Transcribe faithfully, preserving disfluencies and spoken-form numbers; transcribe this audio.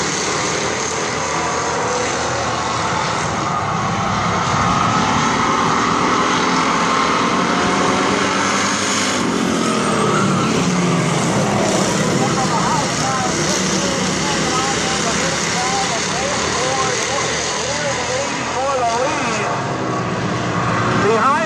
(no speech)